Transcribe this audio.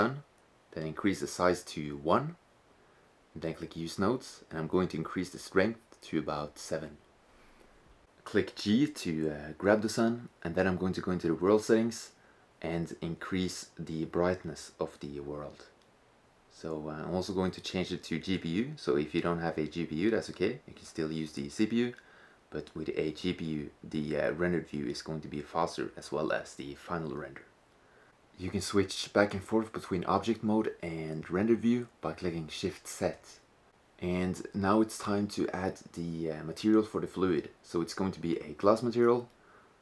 Done. Then increase the size to 1. And then click Use Notes, and I'm going to increase the strength to about 7. Click G to grab the sun, and then I'm going to go into the world settings and increase the brightness of the world. So I'm also going to change it to GPU, so if you don't have a GPU, that's okay, you can still use the CPU, but with a GPU the rendered view is going to be faster as well as the final render. You can switch back and forth between object mode and render view by clicking Shift Set. And now it's time to add the material for the fluid. So it's going to be a glass material.